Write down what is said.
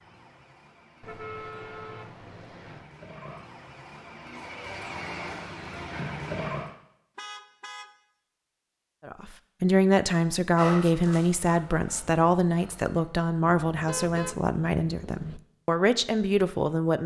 And during that time Sir Gawain gave him many sad brunts, that all the knights that looked on marveled how Sir Launcelot might endure them. More rich and beautiful than what